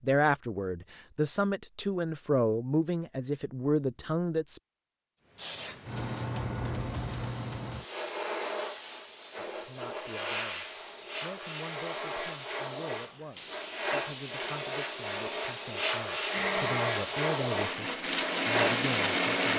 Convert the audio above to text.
Thereafterward, the summit to and fro, moving as if it were the tongue that not be observed, nor can one both repent and will at once, because of the contradiction which consents not, to thou whate'er thou wishest, and the beginning